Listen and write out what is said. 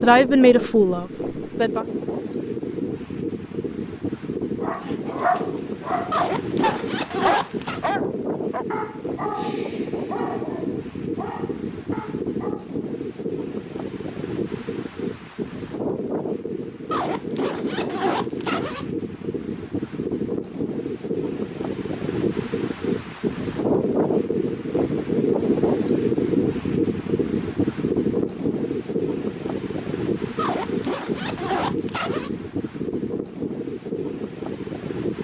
that I have been made a fool of, that by...